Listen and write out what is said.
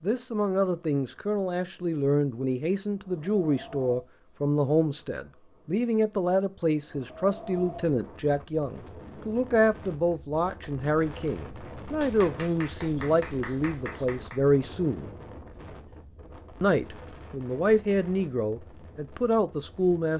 This, among other things, Colonel Ashley learned when he hastened to the jewelry store from the homestead, leaving at the latter place his trusty lieutenant, Jack Young, to look after both Larch and Harry King, neither of whom seemed likely to leave the place very soon. Night, when the white-haired Negro had put out the schoolmaster's